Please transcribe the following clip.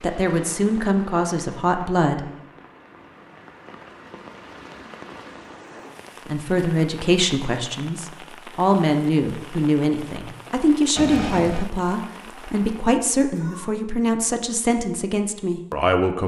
that there would soon come causes of hot blood and further education questions, all men knew who knew anything. I think you should inquire, Papa, and be quite certain before you pronounce such a sentence against me. I will